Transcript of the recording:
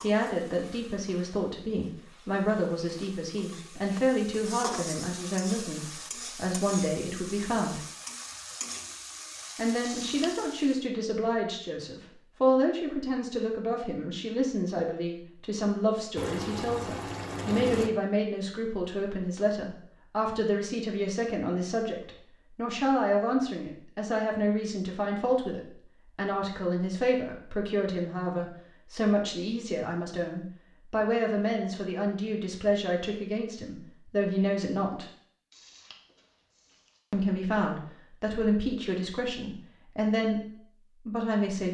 He added that deep as he was thought to be, my brother was as deep as he, and fairly too hard for him at his own looking, as one day it would be found. And then she does not choose to disoblige Joseph, for although she pretends to look above him, she listens, I believe, to some love stories he tells her. You may believe I made no scruple to open his letter, after the receipt of your second on this subject, nor shall I of answering it, as I have no reason to find fault with it. An article in his favour procured him, however, so much the easier, I must own, by way of amends for the undue displeasure I took against him, though he knows it not. Can be found that will impeach your discretion, and then, but I may say